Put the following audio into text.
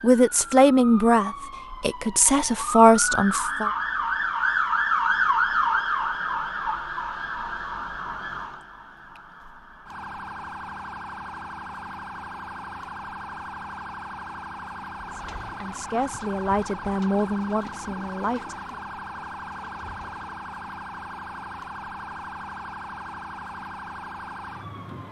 With its flaming breath, it could set a forest on fire. And scarcely alighted there more than once in a lifetime.